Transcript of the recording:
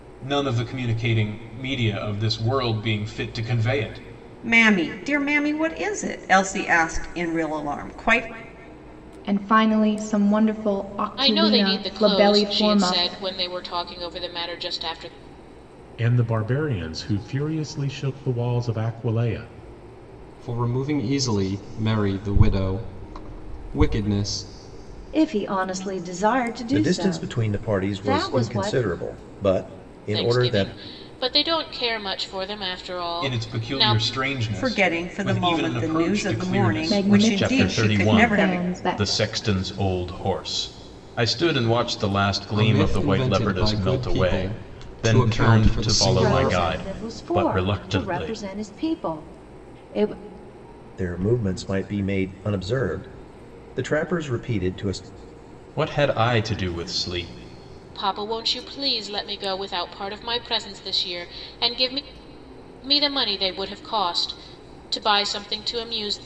none of the communicating media of this world being fit to convey it. Mammy, dear Mammy, what is it? Elsie asked in real alarm. And finally, some wonderful Octulina flabelliforma, she had said when they were talking over the matter just after. And the barbarians who furiously shook the walls of Aquileia. For removing easily Mary the widow, wickedness. If he honestly desired to do so. The distance between the parties was inconsiderable, but in order that... But they don't care much for them after all. In its peculiar strangeness, forgetting for the moment the news of the morning, which indeed she could never have. The sexton's old horse. I stood and watched the last gleam of the white leopardess melt away, then turned to follow my guide, but reluctantly. To represent his people. Their movements might be made unobserved. The trappers repeated to us. What had I to do with sleep? Papa, won't you please let me go without part of my presents this year, and give me the money they would have cost to buy something to amuse